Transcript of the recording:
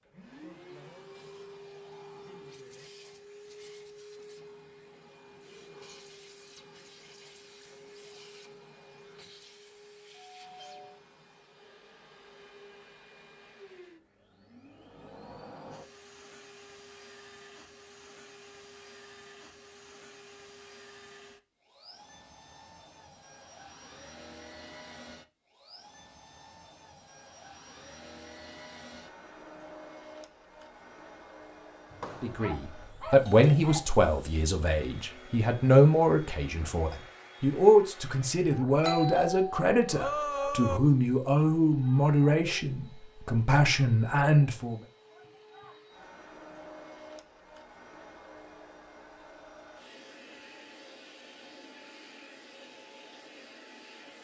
Agree that when he was 12 years of age, he had no more occasion for them. You ought to consider the world as a creditor to whom you owe moderation, compassion, and forbearance.